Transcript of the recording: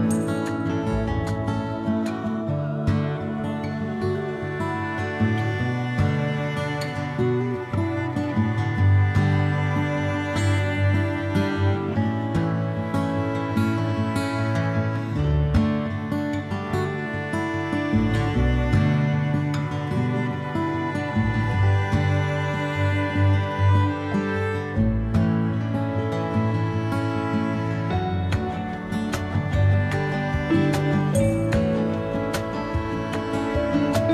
(no speech)